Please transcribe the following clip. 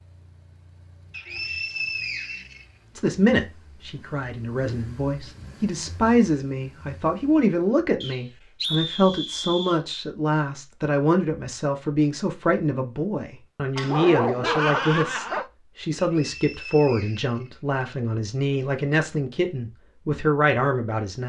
"What's this minute?" she cried in a resonant voice. "He despises me," I thought. "He won't even look at me." And I felt it so much at last that I wondered at myself for being so frightened of a boy. "On your knee, Alyosha, like this." She suddenly skipped forward and jumped, laughing on his knee, like a nestling kitten, with her right arm about his neck.